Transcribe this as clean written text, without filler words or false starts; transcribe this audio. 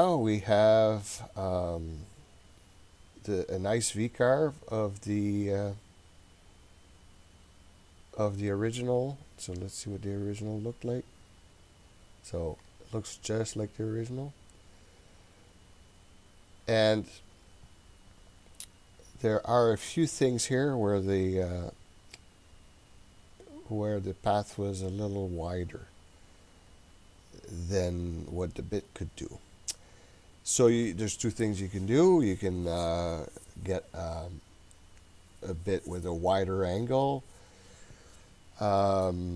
Now we have a nice V-carve of the original. So let's see what the original looked like. So it looks just like the original. And there are a few things here where the path was a little wider than what the bit could do. So there's two things you can do. You can get a bit with a wider angle.